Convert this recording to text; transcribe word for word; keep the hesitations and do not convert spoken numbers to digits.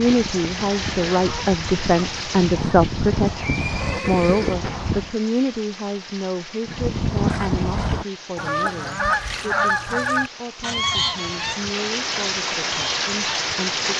community has the right of defense and of self-protection. Moreover, the community has no hatred nor animosity for the murderer. It imprisons or punishes him merely for the protection and